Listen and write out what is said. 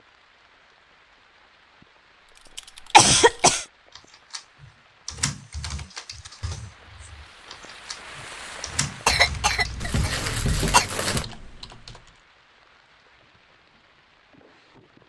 (no speech)